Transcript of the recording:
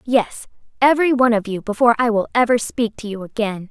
Yes, every one of you, before I will ever speak to you again.